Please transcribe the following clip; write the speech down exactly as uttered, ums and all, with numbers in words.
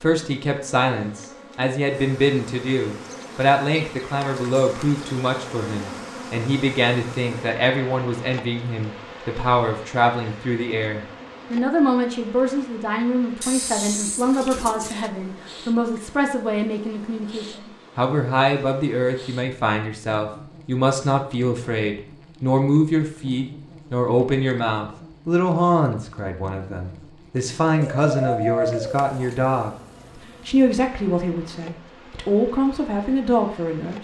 First he kept silence, as he had been bidden to do, but at length the clamor below proved too much for him, and he began to think that everyone was envying him the power of traveling through the air. In another moment she had burst into the dining room of twenty-seven and flung up her paws to heaven, her most expressive way of making a communication. However high above the earth you may find yourself, you must not feel afraid, nor move your feet, nor open your mouth. Little Hans, cried one of them, this fine cousin of yours has gotten your dog. She knew exactly what he would say. It all comes of having a dog for a nurse.